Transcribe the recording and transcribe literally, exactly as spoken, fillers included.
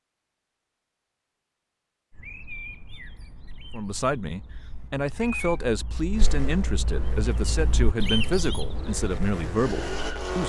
From beside me, and I think felt as pleased and interested as if the set to had been physical instead of merely verbal. It was